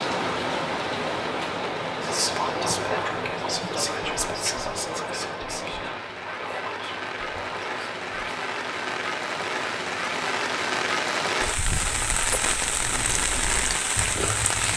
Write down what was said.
(no speech)